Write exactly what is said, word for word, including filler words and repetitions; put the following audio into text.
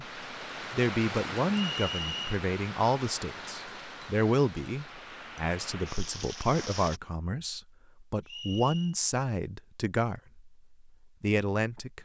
there be but one government pervading all the states, there will be, as to the principal part of our commerce, but one side to guard, the Atlantic